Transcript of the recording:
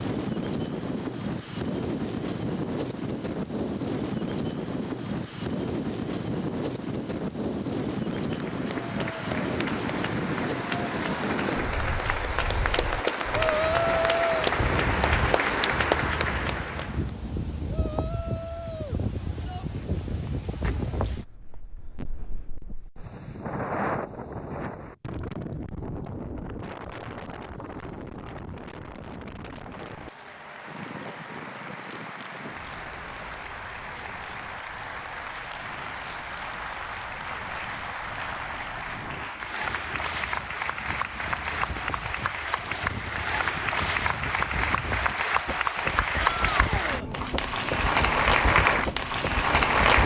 (no speech)